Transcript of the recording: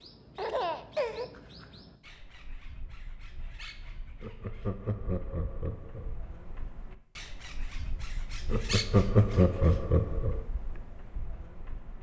(no speech)